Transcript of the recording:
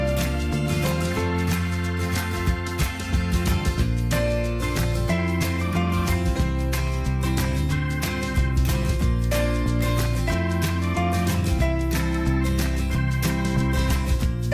(no speech)